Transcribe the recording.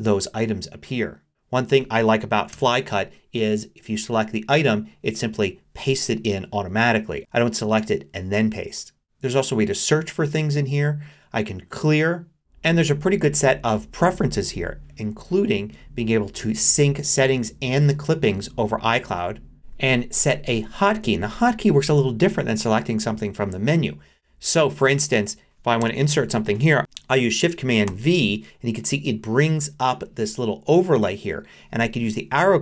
those items appear. One thing I like about FlyCut is if you select the item it simply pastes it in automatically. I don't select it and then paste. There's also a way to search for things in here. I can clear, and there's a pretty good set of preferences here, including being able to sync settings and the clippings over iCloud and set a hotkey. And the hotkey works a little different than selecting something from the menu. So for instance, if I want to insert something here I'll use Shift-Command-V and you can see it brings up this little overlay here. And I can use the arrow